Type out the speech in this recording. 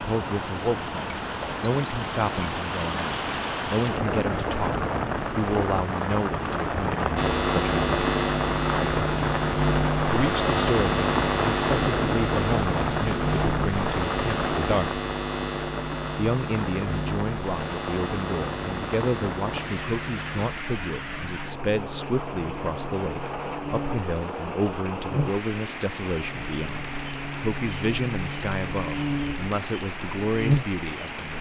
Suppose there's a wolf then. No one can stop him from going out. No one can get him to talk. He will allow no one to accompany him in such a way. To reach the store again, he expected to leave the home once noon, which would bring him to his camp for dark. The young Indian had joined Rob at the open door, and together they watched Mukoki's gaunt figure as it sped swiftly across the lake, up the hill, and over into the wilderness desolation beyond. Mukoki's vision in the sky above, unless it was the glorious beauty of the